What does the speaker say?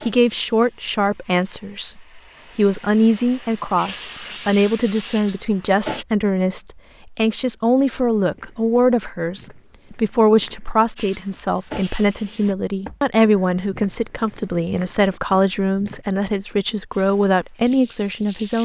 He gave short, sharp answers. He was uneasy and cross, unable to discern between jest and earnest, anxious only for a look, a word of hers, before which to prostrate himself in penitent humility. Not everyone who can sit comfortably in a set of college rooms and let his riches grow without any exertion of his own